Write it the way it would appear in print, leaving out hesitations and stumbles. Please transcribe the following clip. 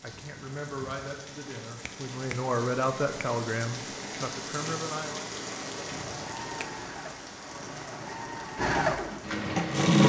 I can't remember right up to the dinner when Leonora read out that telegram about the Kern River Island.